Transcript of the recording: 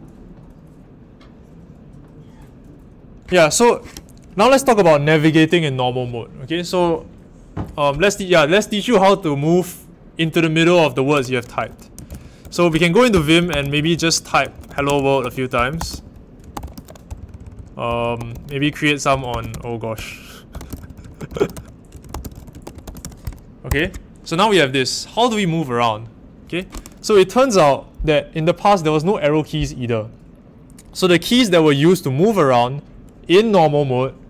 Yeah, so now let's talk about navigating in normal mode. Okay, so let's teach you how to move into the middle of the words you have typed. So we can go into Vim and maybe just type hello world a few times. Maybe create some on, oh gosh. Okay, so now we have this. How do we move around? Okay, so it turns out that in the past there was no arrow keys either. So the keys that were used to move around in normal mode